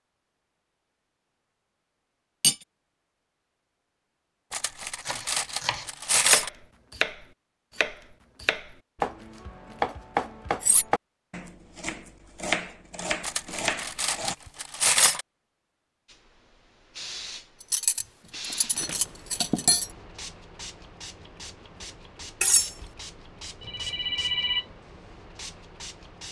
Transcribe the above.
(no speech)